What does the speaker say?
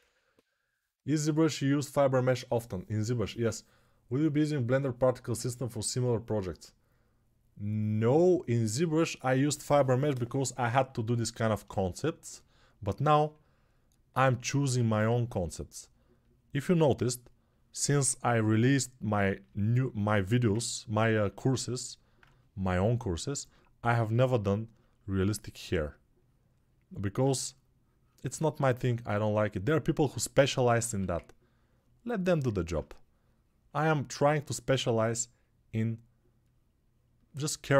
Is ZBrush used fiber mesh often? In ZBrush, yes. Will you be using Blender particle system for similar projects? No, in ZBrush I used fiber mesh because I had to do this kind of concepts, but now I'm choosing my own concepts. If you noticed, since I released my videos, my courses, my own courses, I have never done realistic hair because it's not my thing. I don't like it. There are people who specialize in that. Let them do the job. I am trying to specialize in just care